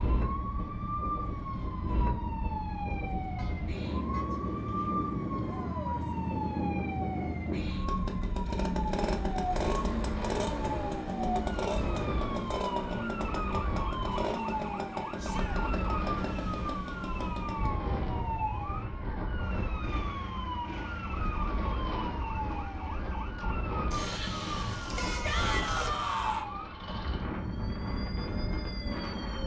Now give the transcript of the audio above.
(no speech)